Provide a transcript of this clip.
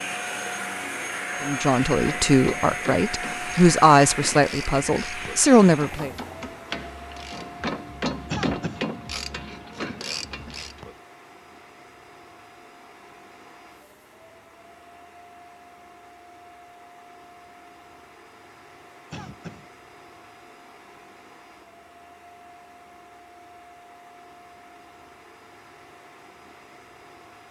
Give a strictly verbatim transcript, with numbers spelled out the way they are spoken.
Jauntily to Arkwright, whose eyes were slightly puzzled. Cyril never played.